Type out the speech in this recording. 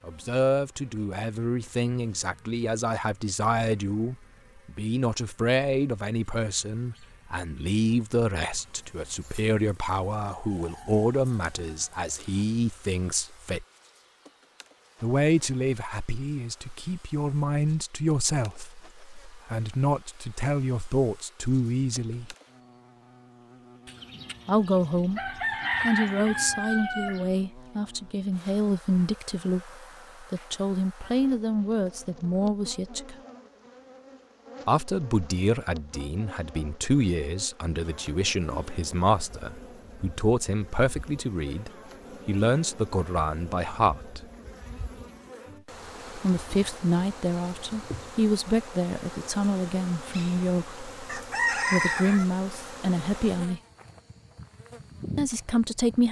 Observe to do everything exactly as I have desired you. Be not afraid of any person, and leave the rest to a superior power who will order matters as he thinks fit. The way to live happy is to keep your mind to yourself, and not to tell your thoughts too easily. I'll go home. And he rode silently away after giving Hale a vindictive look that told him plainer than words that more was yet to come. After Buddir ad-Din had been 2 years under the tuition of his master, who taught him perfectly to read, he learns the Quran by heart. On the 5th night thereafter, he was back there at the tunnel again from New York, with a grim mouth and a happy eye. As he's come to take me